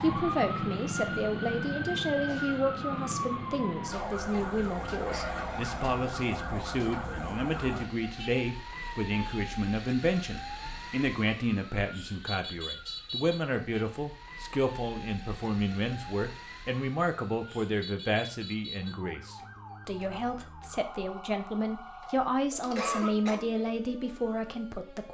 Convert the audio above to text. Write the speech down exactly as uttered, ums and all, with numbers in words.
You provoke me, said the old lady, into showing you what your husband thinks of this new whim of yours. This policy is pursued in a limited degree today for the encouragement of invention, in the granting of patents and copyrights. The women are beautiful, skillful in performing men's work, and remarkable for their vivacity and grace. To your health, said the old gentleman. Your eyes answer me, my dear lady, before I can put the